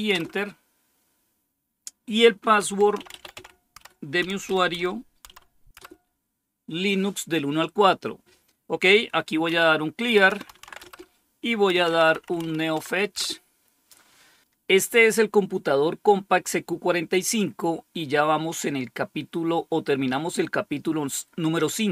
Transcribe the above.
y Enter. Y el password de mi usuario Linux del 1 al 4. Ok, aquí voy a dar un clear y voy a dar un neofetch. Este es el computador Compaq CQ45 y ya vamos en el capítulo o terminamos el capítulo número 5.